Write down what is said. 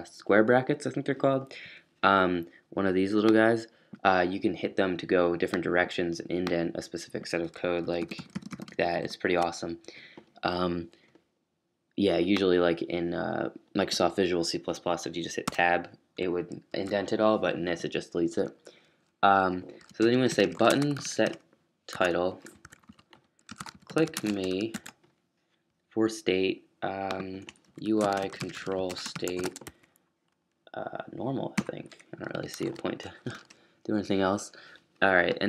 square brackets, I think they're called. One of these little guys. You can hit them to go different directions and indent a specific set of code like that. It's pretty awesome. Yeah, usually like in Microsoft Visual C++, if you just hit tab, it would indent it all, but in this it just deletes it. So then you want to say button set title, click me for state, UI control state, normal, I think. I don't really see a point to do anything else. Alright, and